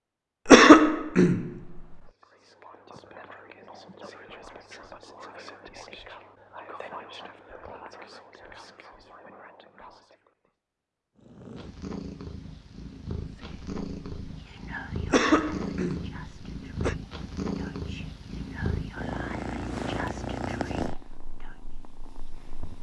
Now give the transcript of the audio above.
(no speech)